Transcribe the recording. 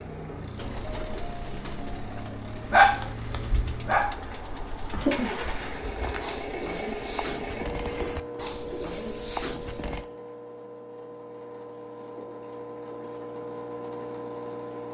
(no speech)